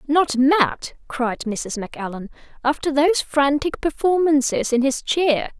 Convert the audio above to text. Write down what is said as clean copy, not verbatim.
"Not Matt!" cried Mrs. McAllen, "after those frantic performances in his chair.